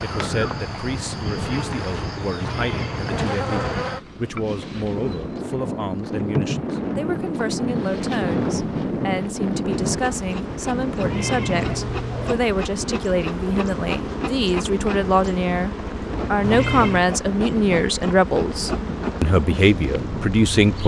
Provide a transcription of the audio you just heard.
It was said that priests who refused the oath were in hiding at the Tulare meeting, which was, moreover, full of arms and munitions. They were conversing in low tones, and seemed to be discussing some important subject, for they were gesticulating vehemently. "These," retorted Laudonnière, "are no comrades of mutineers and rebels." Her behavior, producing